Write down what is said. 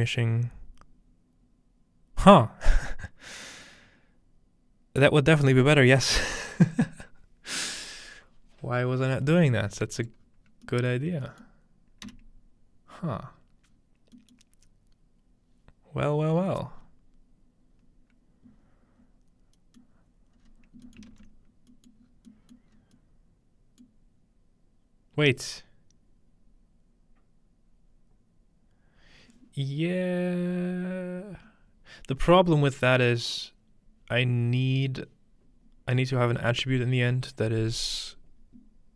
Finishing. Huh. That would definitely be better, yes. Why was I not doing that? That's a good idea. Huh. Well, well, well. Wait. Yeah. The problem with that is I need to have an attribute in the end that is